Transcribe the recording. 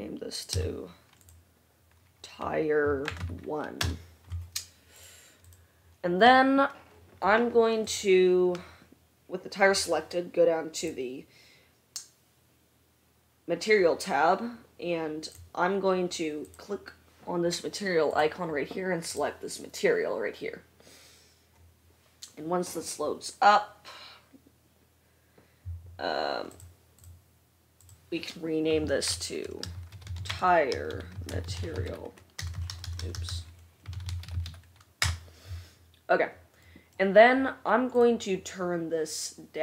Name this to Tire 1. And then I'm going to, with the tire selected, go down to the Material tab, and I'm going to click on this material icon right here and select this material right here. And once this loads up, we can rename this to Tire Material. Oops. Okay. And then I'm going to turn this down.